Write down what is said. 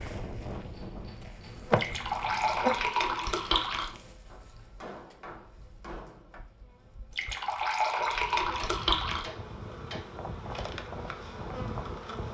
(no speech)